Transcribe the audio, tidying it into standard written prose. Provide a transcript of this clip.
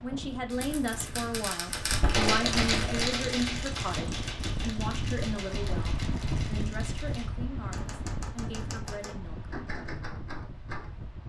When she had lain thus for a while, the wise woman carried her into her cottage, and washed her in the little well, and dressed her in clean garments, and gave her bread and milk.